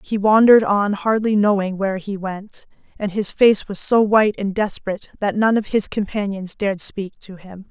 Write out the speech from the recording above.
He wandered on, hardly knowing where he went, and his face was so white and desperate that none of his companions dared speak to him.